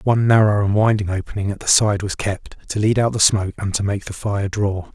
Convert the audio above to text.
One narrow and winding opening at the side was kept, to lead out the smoke and to make the fire draw.